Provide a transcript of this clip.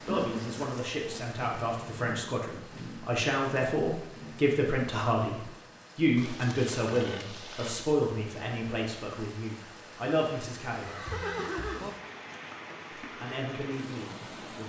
Philippians is one of the ships sent out after the French squadron. I shall, therefore, give the print to Hardy. You and good Sir William have spoiled me for any place but with you. I love Mrs. Cadwallader, and ever believe me, with